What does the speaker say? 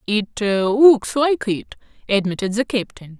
It looks like it, admitted the captain.